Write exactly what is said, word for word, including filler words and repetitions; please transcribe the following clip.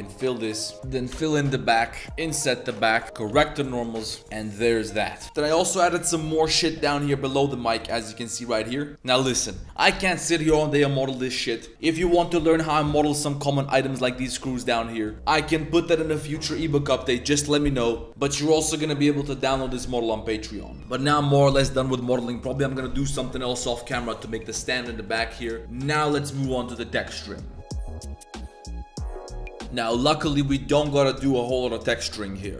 and fill this, then fill in the back, inset the back, correct the normals, and there's that. Then I also added some more shit down here below the mic, as you can see right here. Now listen, I can't sit here all day and model this shit. If you want to learn how I model some common items like these screws down here, I can put that in a future ebook update, just let me know. But you're also gonna be able to download this model on Patreon. But now I'm more or less done with modeling. Probably I'm gonna do something else off camera to make the stand in the back here. Now let's move on to the texturing. Now luckily we don't gotta do a whole lot of texturing here.